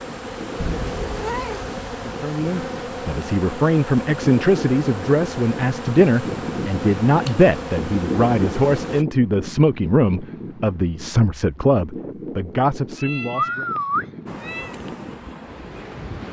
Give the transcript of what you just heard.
Notice he refrained from eccentricities of dress when asked to dinner, and did not bet that he would ride his horse into the smoking room of the Somerset Club. The gossip soon lost ground.